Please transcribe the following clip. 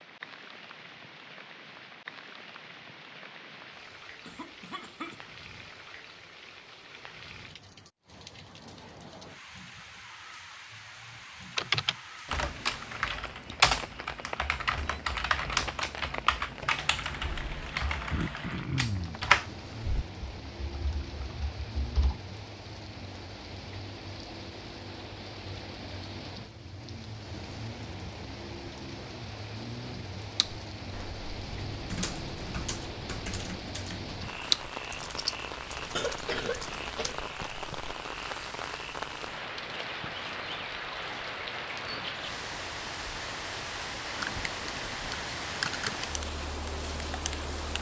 (no speech)